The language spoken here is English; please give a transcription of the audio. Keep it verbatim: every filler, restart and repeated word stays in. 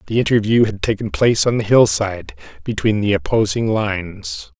The interview had taken place on the hillside between the opposing lines.